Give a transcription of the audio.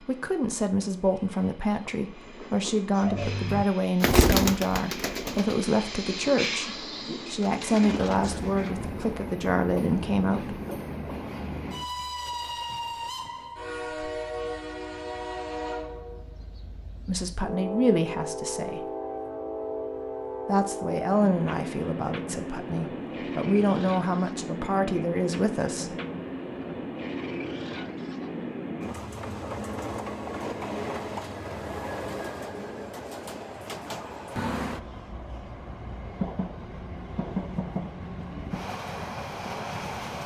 "We couldn't," said Mrs. Bolton from the pantry, where she had gone to put the bread away in its stone jar, "if it was left to the church." She accented the last word with the click of the jar lid and came out. Mrs. Putney really has to say. "That's the way Ellen and I feel about it," said Putney, "but we don't know how much of a party there is with us."